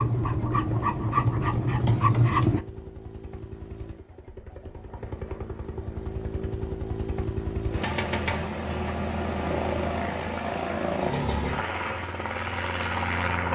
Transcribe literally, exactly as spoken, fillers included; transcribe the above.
(no speech)